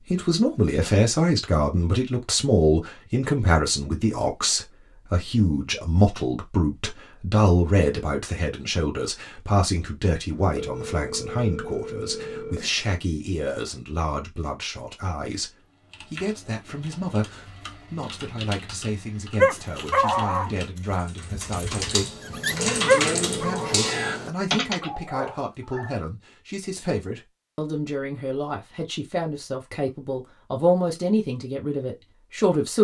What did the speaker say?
It was normally a fair-sized garden, but it looked small in comparison with the ox, a huge, mottled brute, dull red about the head and shoulders, passing to dirty white on the flanks and hindquarters, with shaggy ears and large bloodshot eyes. He gets that from his mother. Not that I like to say things against her when she's lying dead and drowned in her sty potty. And I think I could pick out Hartlepool Helen. She's his favourite. Seldom during her life had she found herself capable of almost anything to get rid of it, short of suicide.